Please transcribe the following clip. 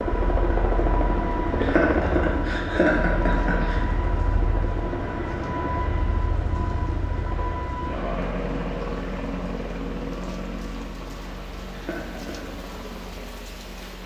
(no speech)